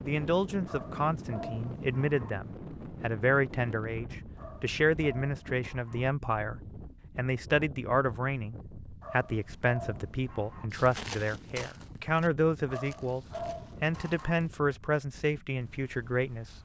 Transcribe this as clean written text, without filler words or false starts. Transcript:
The indulgence of Constantine admitted them, at a very tender age, to share the administration of the empire, and they studied the art of reigning, at the expense of the people entrusted to their care, to counter those of his equals, and to depend for his present safety and future greatness